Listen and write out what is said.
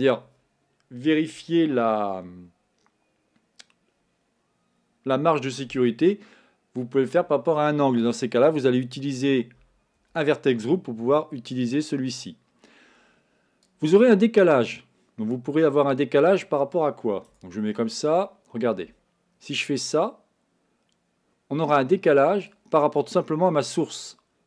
C'est-à-dire vérifier la marge de sécurité, vous pouvez le faire par rapport à un angle. Dans ces cas-là, vous allez utiliser un vertex group pour pouvoir utiliser celui-ci. Vous aurez un décalage. Donc vous pourrez avoir un décalage par rapport à quoi? Donc je mets comme ça, regardez. Si je fais ça, on aura un décalage par rapport tout simplement à ma source.